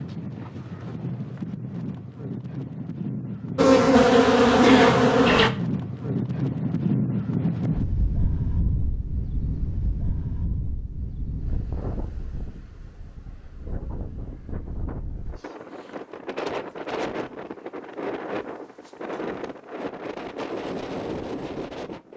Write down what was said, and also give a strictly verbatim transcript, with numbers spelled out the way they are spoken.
(no speech)